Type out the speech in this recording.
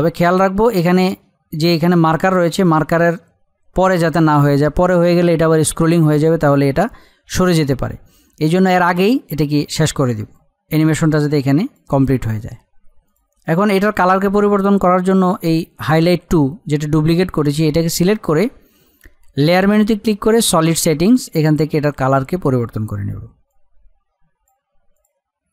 তবে খেয়াল রাখবো এখানে যে এখানে মার্কার রয়েছে মার্কারের পরে যাতে না হয়ে যায়, পরে হয়ে গেলে এটা আবার স্ক্রলিং হয়ে যাবে, তাহলে এটা সরে যেতে পারে। এই জন্য এর আগেই এটাকে শেষ করে দিব, অ্যানিমেশনটা যাতে এখানে কমপ্লিট হয়ে যায়। এখন এটার কালারকে পরিবর্তন করার জন্য এই হাইলাইট টু যেটা ডুপ্লিকেট করেছি এটাকে সিলেক্ট করে লেয়ার মেনুতে ক্লিক করে সলিড সেটিংস এখান থেকে এটার কালারকে পরিবর্তন করে নেব।